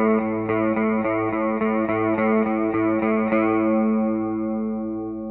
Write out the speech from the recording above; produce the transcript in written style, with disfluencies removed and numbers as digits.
(no speech)